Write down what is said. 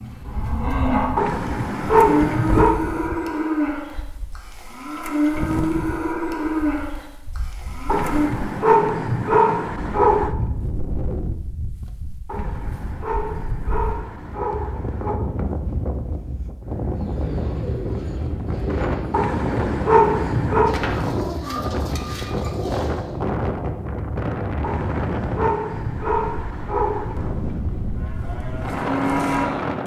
(no speech)